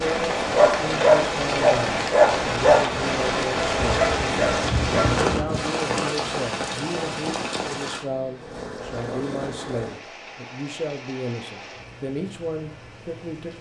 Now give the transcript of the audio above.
Shall be my slave, but you shall be innocent. Then each one quickly took